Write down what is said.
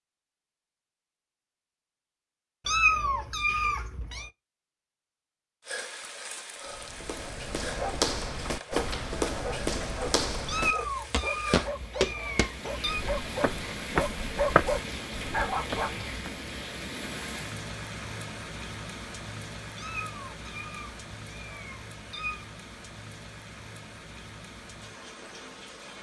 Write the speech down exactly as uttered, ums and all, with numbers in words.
(no speech)